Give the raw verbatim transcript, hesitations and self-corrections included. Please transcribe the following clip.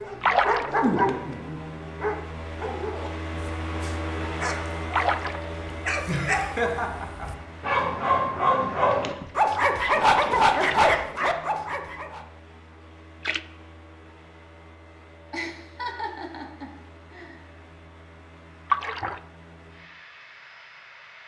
(no speech)